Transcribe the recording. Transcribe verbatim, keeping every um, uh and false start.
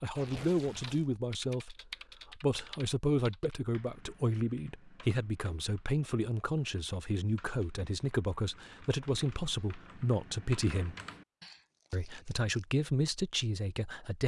I hardly know what to do with myself, but I suppose I'd better go back to Oileymead." He had become so painfully unconscious of his new coat and his knickerbockers that it was impossible not to pity him. "That I should give Mister Cheesacre a